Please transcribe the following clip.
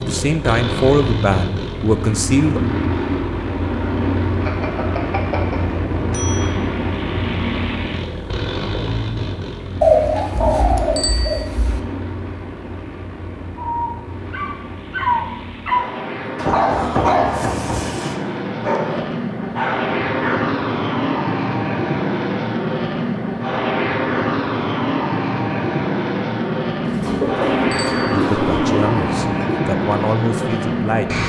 At the same time, 4 of the band were concealed. That one almost feels obliged.